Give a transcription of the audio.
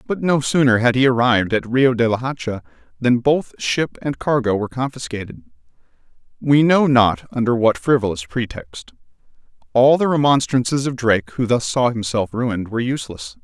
But no sooner had he arrived at Rio de la Hacha than both ship and cargo were confiscated. We know not under what frivolous pretext. All the remonstrances of Drake, who thus saw himself ruined, were useless.